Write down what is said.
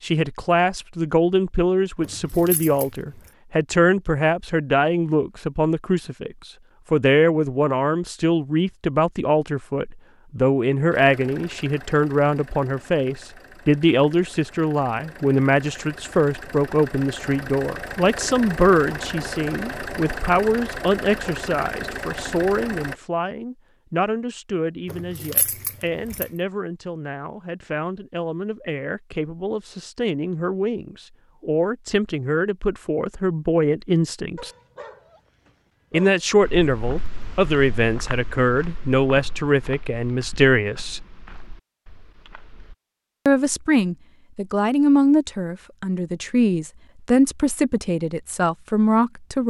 She had clasped the golden pillars which supported the altar, had turned perhaps her dying looks upon the crucifix, for there with one arm still wreathed about the altar foot, though in her agony she had turned round upon her face, did the elder sister lie when the magistrates first broke open the street door. Like some bird she seemed, with powers unexercised for soaring and flying, not understood even as yet, and that never until now had found an element of air capable of sustaining her wings, or tempting her to put forth her buoyant instincts. In that short interval, other events had occurred, no less terrific and mysterious. Of a spring, that gliding among the turf, under the trees, thence precipitated itself from rock to rock,